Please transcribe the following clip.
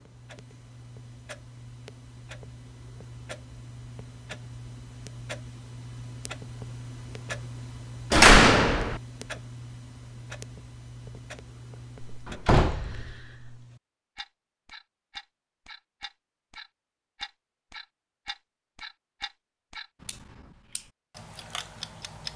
(no speech)